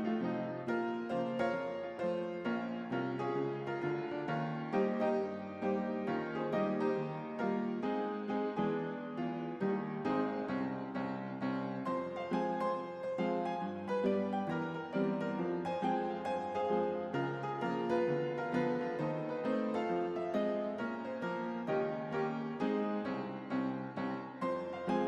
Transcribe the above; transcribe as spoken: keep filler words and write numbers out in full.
(no speech)